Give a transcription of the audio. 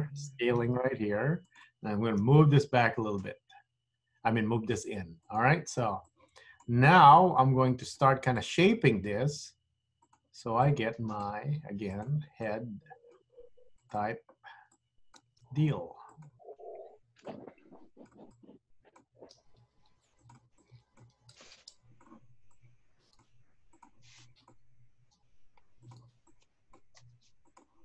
scaling right here. And I'm going to move this back a little bit. Move this in. All right, so now I'm going to start kind of shaping this. So I get my, again, head type deal.